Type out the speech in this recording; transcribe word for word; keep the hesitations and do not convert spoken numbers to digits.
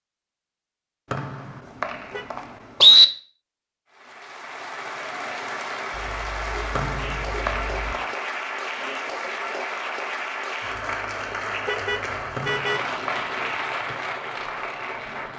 (no speech)